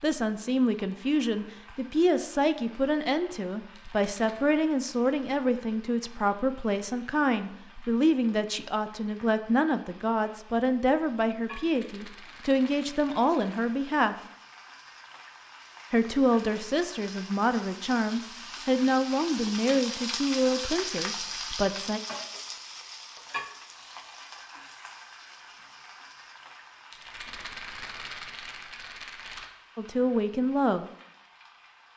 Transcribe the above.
This unseemly confusion Hippia's Psyche put an end to by separating and sorting everything to its proper place and kind, believing that she ought to neglect none of the gods, but endeavor by her piety to engage them all in her behalf. Her 2 elder sisters of moderate charms had now long been married to 2 royal princes, but to awaken love.